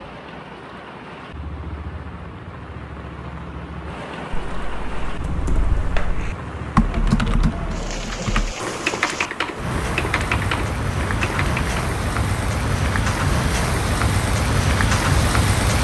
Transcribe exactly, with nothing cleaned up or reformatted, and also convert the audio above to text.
(no speech)